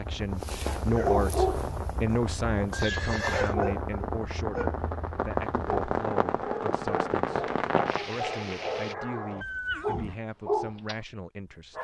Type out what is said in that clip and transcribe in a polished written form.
action, no art, and no science had come to dominate and foreshorten the equitable flow of substance, arresting it ideally in behalf of some rational interest.